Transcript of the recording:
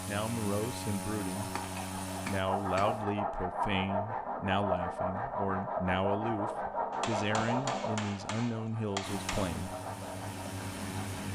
now morose and brooding, now loudly profane, now laughing, or now aloof, his errand in these unknown hills was plain.